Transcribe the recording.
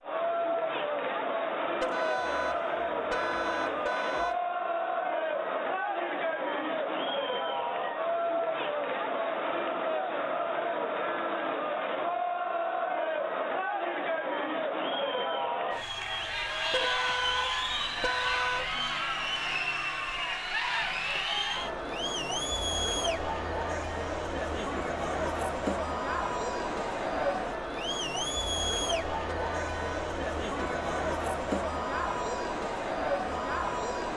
(no speech)